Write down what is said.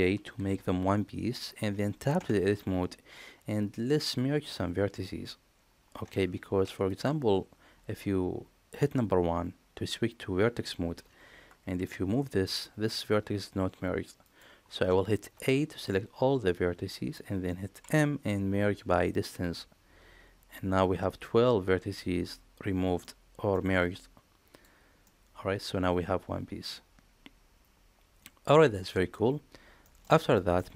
to make them one piece, and then tap to the edit mode and let's merge some vertices. Okay, because for example, if you hit number 1 to switch to vertex mode, and if you move this vertex is not merged. So I will hit A to select all the vertices and then hit M and merge by distance. And now we have 12 vertices removed or merged. Alright, so now we have one piece. Alright, that's very cool. After that,